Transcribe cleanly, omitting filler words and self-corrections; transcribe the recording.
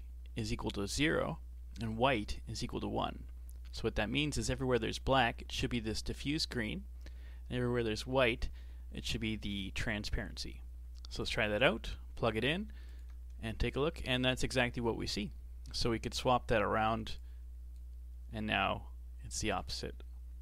is equal to 0 and white is equal to 1. So what that means is everywhere there's black, it should be this diffuse green, and everywhere there's white, it should be the transparency. So let's try that out, plug it in, and take a look, and that's exactly what we see. So we could swap that around, and now it's the opposite.